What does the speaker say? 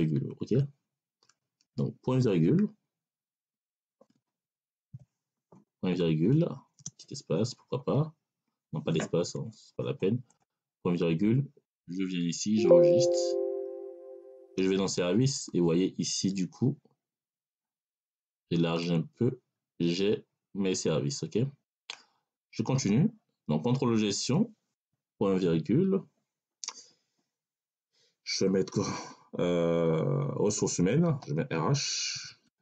virgule, ok? Donc, point virgule, petit espace, pourquoi pas? Non, pas d'espace, hein, c'est pas la peine. Point virgule, je viens ici, j'enregistre. Je vais dans service et vous voyez ici, du coup, j'élargis un peu, j'ai mes services, ok? Je continue. Donc, contrôle de gestion, point virgule. Je vais mettre quoi? Ressources humaines, je mets RH.